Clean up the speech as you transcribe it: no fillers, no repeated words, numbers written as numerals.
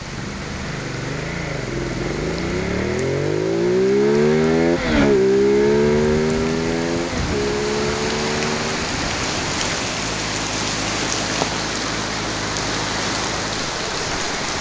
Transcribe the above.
(no speech)